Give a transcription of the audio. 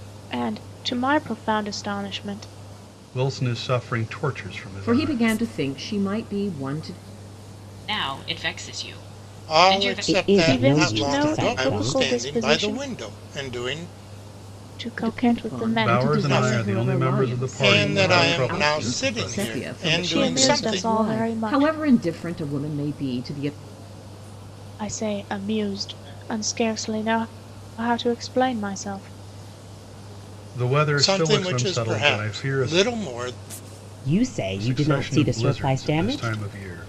And, to my profound astonishment, Wilson is suffering tortures from his eyes. For he began to think she might be one to... Now it vexes you. I'll accept that as long as I was standing by the window and doing... to coquette with the men Bowers and I are the only members of the party, and that I am now sitting here and doing something. However indifferent a woman may be to the... I say amused, and scarcely know how to explain myself. The weather still looks unsettled, but I fear little more. You say you did not see the surprise damage? This time of year.